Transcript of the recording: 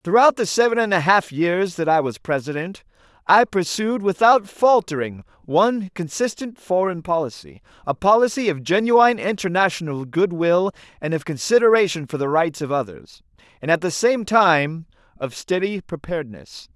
Throughout the 7.5 years that I was president, I pursued without faltering one consistent foreign policy, a policy of genuine international goodwill and of consideration for the rights of others, and at the same time of steady preparedness.